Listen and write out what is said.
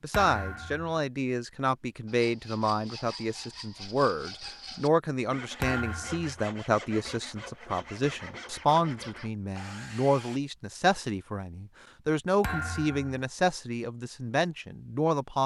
Besides, general ideas cannot be conveyed to the mind without the assistance of words, nor can the understanding seize them without the assistance of proposition. Correspondence between men, nor the least necessity for any. There is no conceiving the necessity of this invention, nor the